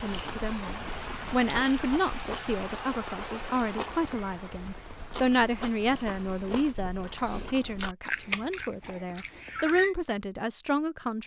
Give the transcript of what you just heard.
for Mr. Gumble. When Anne could not but feel that Uppercross was already quite alive again, though neither Henrietta nor Louisa nor Charles Hayter nor Captain Wentworth were there, the room presented as strong a contrast